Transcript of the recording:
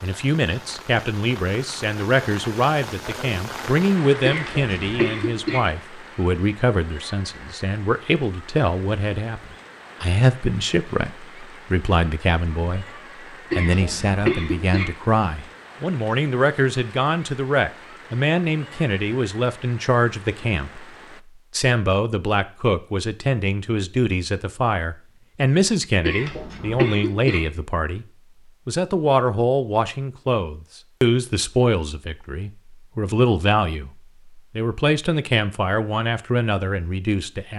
In a few minutes, Captain Lebrace and the wreckers arrived at the camp, bringing with them Kennedy and his wife, who had recovered their senses and were able to tell what had happened. "I have been shipwrecked," replied the cabin boy, and then he sat up and began to cry. One morning, the wreckers had gone to the wreck. A man named Kennedy was left in charge of the camp. Sambo, the black cook, was attending to his duties at the fire, and Mrs. Kennedy, the only lady of the party, was at the waterhole washing clothes. The spoils of victory, were of little value. They were placed on the campfire one after another and reduced to